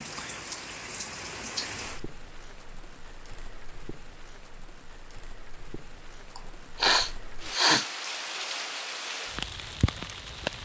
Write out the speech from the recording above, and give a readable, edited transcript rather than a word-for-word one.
(no speech)